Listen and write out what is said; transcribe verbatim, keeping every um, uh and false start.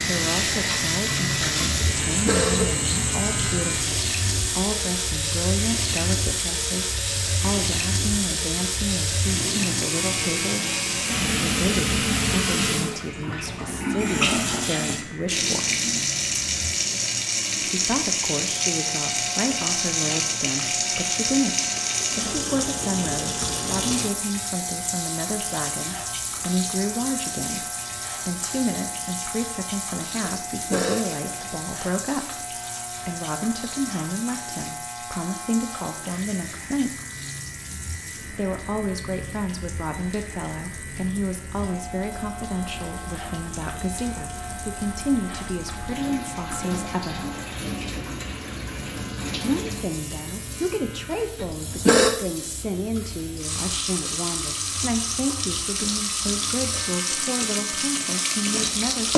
The rocks of clouds and clouds swing in the wind, all beautiful, all dressed in brilliant, delicate dresses, all laughing or dancing or feasting at the little tables. The lady enters into the most fastidious fairy's wish for. She thought, of course, she would drop right off her little stem, but she didn't. Just before the sun rose, Robin gave him something from another flagon, and he grew large again. In two minutes and three seconds and a half before daylight, the ball broke up, and Robin took him home and left him, promising to call for him the next night. They were always great friends with Robin Goodfellow, and he was always very confidential with him about Gazeba, who continued to be as pretty and saucy as ever. One thing, Belle, you'll get a tray full of the good things sent in to you. I shouldn't wonder. And I thank you for being so good to a poor little princess who need never